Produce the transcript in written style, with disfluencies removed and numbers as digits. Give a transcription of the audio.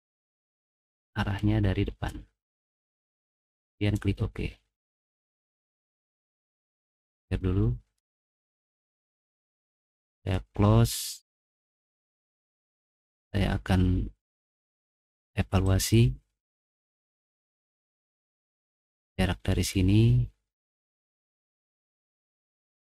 arahnya dari depan. Kemudian klik OK. Save dulu. Saya close. Saya akan evaluasi jarak dari sini